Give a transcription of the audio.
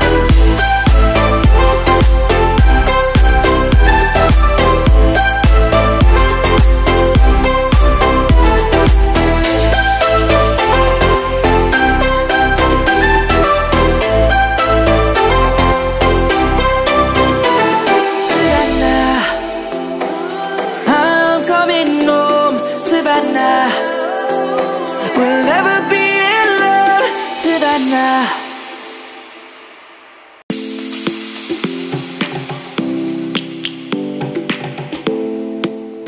We'll never be alone, Savannah.